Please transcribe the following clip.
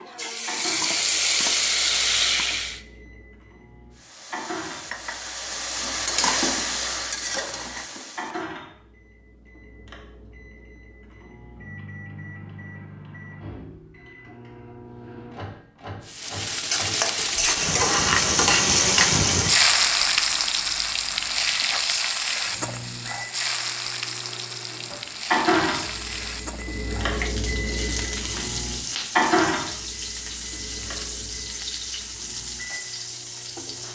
(no speech)